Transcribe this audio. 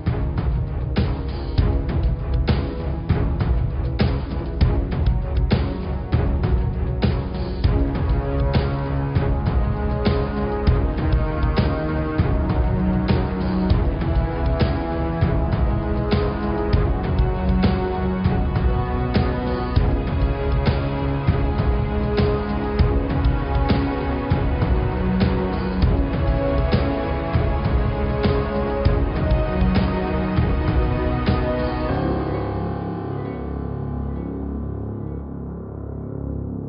(no speech)